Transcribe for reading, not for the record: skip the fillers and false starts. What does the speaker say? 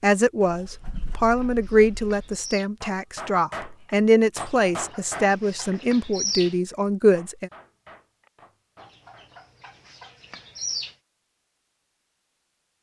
As it was, Parliament agreed to let the stamp tax drop, and in its place established some import duties on goods.